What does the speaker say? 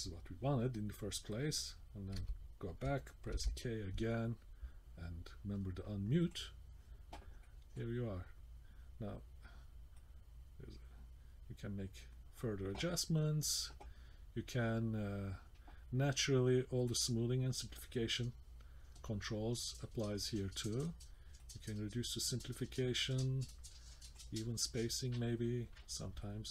This is what we wanted in the first place. And then go back, press K again, and remember to unmute. Here you are. Now you can make further adjustments. You can naturally, all the smoothing and simplification controls applies here too. You can reduce the simplification, even spacing maybe sometimes.